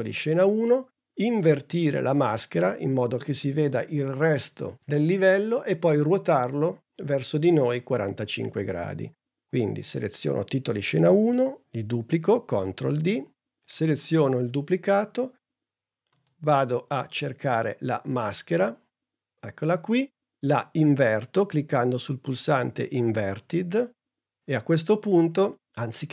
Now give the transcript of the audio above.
di scena 1, invertire la maschera in modo che si veda il resto del livello e poi ruotarlo verso di noi 45 gradi. Quindi seleziono titoli scena 1, li duplico, CTRL D, seleziono il duplicato, vado a cercare la maschera, eccola qui, la inverto cliccando sul pulsante Inverted e a questo punto, anziché